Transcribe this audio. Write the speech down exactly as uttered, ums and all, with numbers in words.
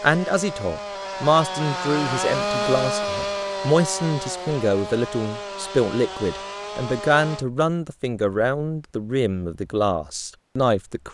And as he talked, Marston drew his empty glass to him, moistened his finger with a little spilt liquid, and began to run the finger round the rim of the glass, the knife that